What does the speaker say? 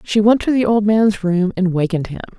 She went to the old man's room and wakened him.